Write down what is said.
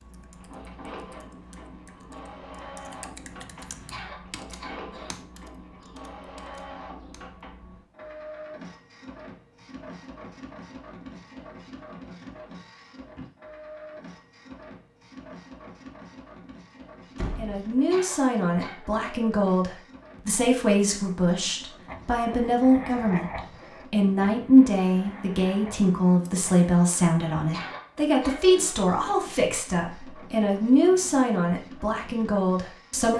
And a new sign on it, black and gold. The Safeways were bushed by a benevolent government, and night and day the gay tinkle of the sleigh bells sounded on it. They got the feed store all fixed up, and a new sign on it, black and gold. Summer